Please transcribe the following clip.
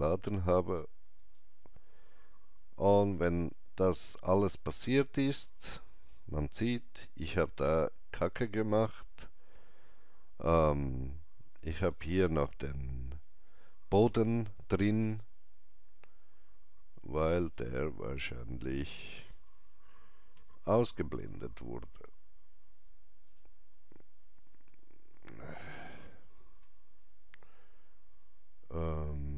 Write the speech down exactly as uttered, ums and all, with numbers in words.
geladen habe. Und wenn das alles passiert ist, man sieht, ich habe da Kacke gemacht. Ähm, ich habe hier noch den Boden drin, weil der wahrscheinlich ausgeblendet wurde. Ähm